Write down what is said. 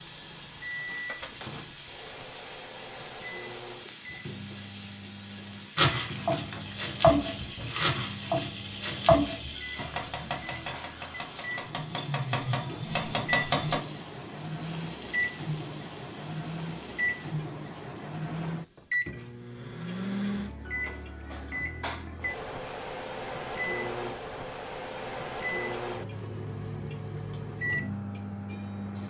(no speech)